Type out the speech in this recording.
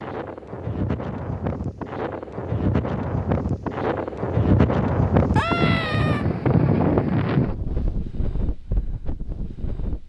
(no speech)